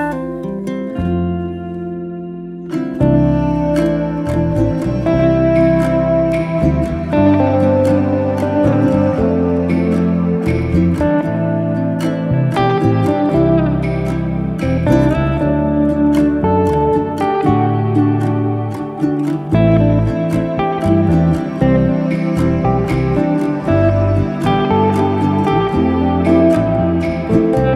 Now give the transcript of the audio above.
(no speech)